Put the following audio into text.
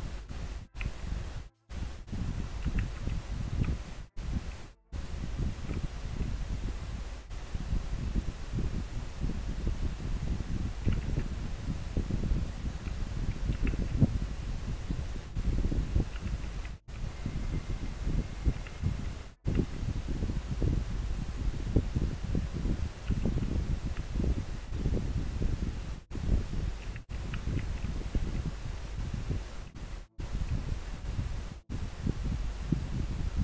(no speech)